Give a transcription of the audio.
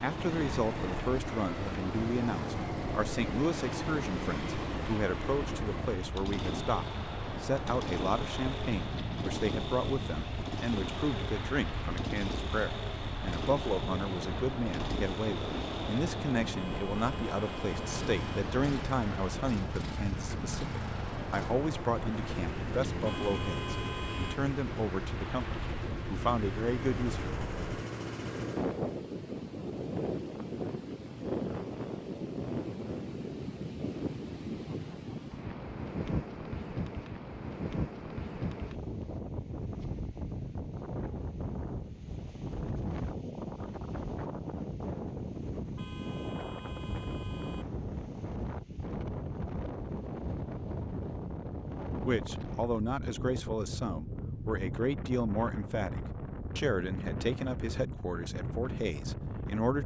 After the result of the first run had been duly announced, our St. Louis excursion friends, who had approached to the place where we had stopped, set out a lot of champagne which they had brought with them, and which proved good drink on a Kansas prairie, and a buffalo hunter was a good man to get away with. In this connection it will not be out of place to state that during the time I was hunting for the Kansas Pacific, I always brought into camp the best buffalo heads, and turned them over to the company, who found a very good use for them. Which, although not as graceful as some, were a great deal more emphatic. Sheridan had taken up his headquarters at Fort Hays in order